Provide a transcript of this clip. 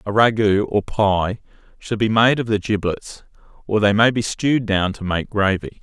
A ragout or pie should be made of the giblets, or they may be stewed down to make gravy.